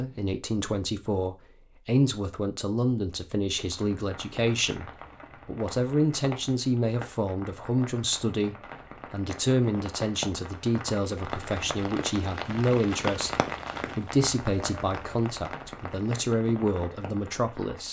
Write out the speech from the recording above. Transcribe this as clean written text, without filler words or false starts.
In 1824, Ainsworth went to London to finish his legal education, but whatever intentions he may have formed of humdrum study and determined attention to the details of a profession in which he had no interest, were dissipated by contact with the literary world of the metropolis.